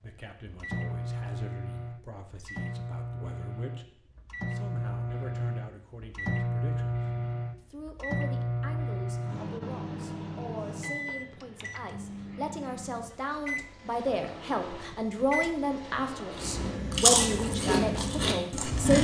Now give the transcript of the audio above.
The captain was always hazarding prophecies about the weather, which somehow never turned out according to his predictions. Through over the angles of the rocks or salient points of ice, letting ourselves down by their help and drawing them after us. When we reached the next foothold,